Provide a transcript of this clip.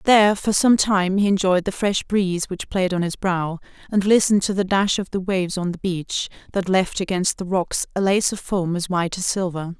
There, for some time, he enjoyed the fresh breeze which played on his brow, and listened to the dash of the waves on the beach, that left against the rocks a lace of foam as white as silver.